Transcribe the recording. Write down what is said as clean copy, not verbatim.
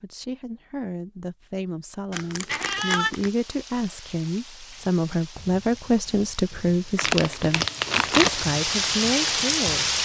but she had heard the fame of Solomon and was eager to ask him some of her clever questions to prove his wisdom. This kite has no tail,